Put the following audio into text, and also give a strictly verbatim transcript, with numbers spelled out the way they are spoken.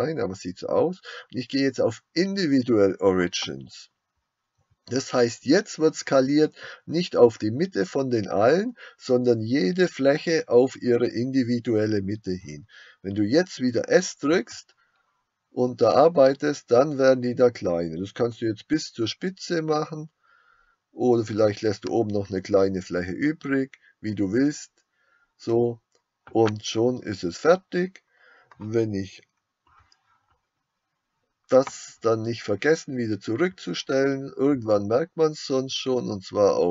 aber sieht so aus. Und ich gehe jetzt auf Individual Origins. Das heißt, jetzt wird skaliert nicht auf die Mitte von den allen, sondern jede Fläche auf ihre individuelle Mitte hin. Wenn du jetzt wieder S drückst und da arbeitest, dann werden die da kleiner. Das kannst du jetzt bis zur Spitze machen oder vielleicht lässt du oben noch eine kleine Fläche übrig, wie du willst. So, und schon ist es fertig. Wenn ich das dann nicht vergessen, wieder zurückzustellen. Irgendwann merkt man es sonst schon, und zwar auf